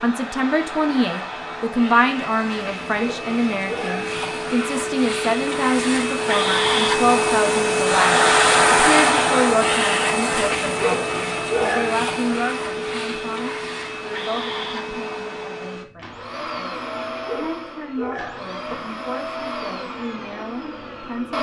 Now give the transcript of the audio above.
On September 28th, the combined army of French and Americans, consisting of 7,000 of the former and 12,000 of the latter, appeared before Yorktown and the coast of Boston. As they left New York at the time promised, the result of the campaign was already different. The men turned northward and forced his way through Maryland, Pennsylvania,